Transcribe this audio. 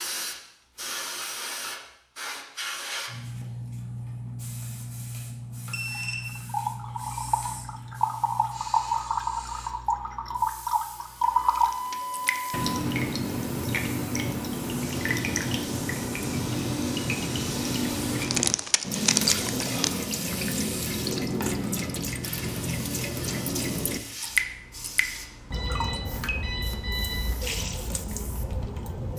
(no speech)